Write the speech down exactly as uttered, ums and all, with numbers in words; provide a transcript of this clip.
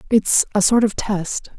It's a sort of test.